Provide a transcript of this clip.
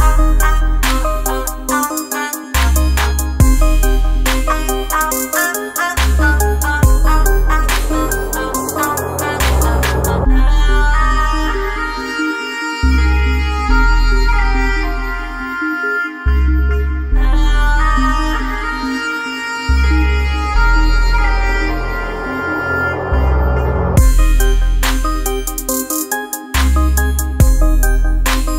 (no speech)